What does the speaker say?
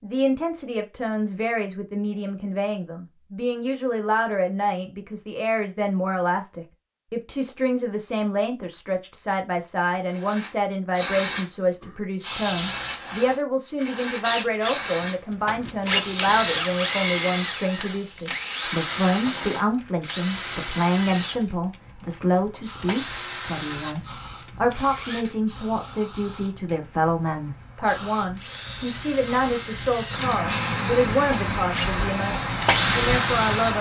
The intensity of tones varies with the medium conveying them, being usually louder at night because the air is then more elastic. If two strings of the same length are stretched side by side and one set in vibration so as to produce tone, the other will soon begin to vibrate also, and the combined tone will be louder than if only one string produced it. The swing, the inflation, the playing and simple, the slow to speak, are approximating towards their duty to their fellow men. Part 1. You see that none is the sole cause, but is one of the causes of the emotion, and therefore our love